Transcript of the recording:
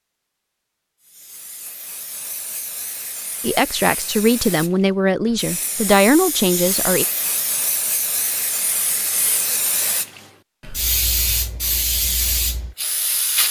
the extracts to read to them when they were at leisure. The diurnal changes are